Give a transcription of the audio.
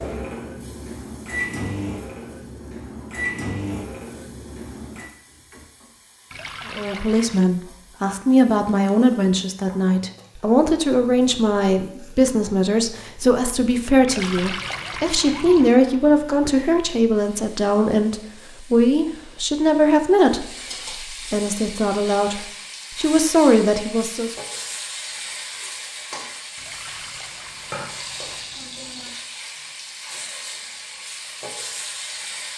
Oh, policeman asked me about my own adventures that night. I wanted to arrange my business matters so as to be fair to you. If she'd been there, you would have gone to her table and sat down, and we should never have met. Anastia thought aloud. She was sorry that he was so...